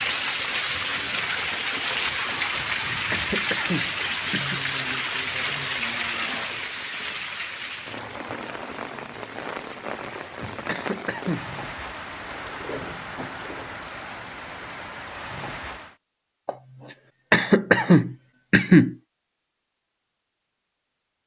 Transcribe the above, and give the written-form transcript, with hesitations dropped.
(no speech)